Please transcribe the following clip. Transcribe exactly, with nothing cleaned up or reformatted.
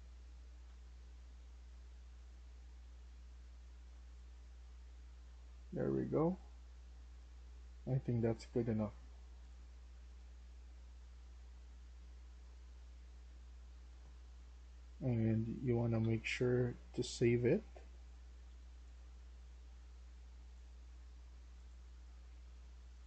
There we go. I think that's good enough. And you want to make sure to save it.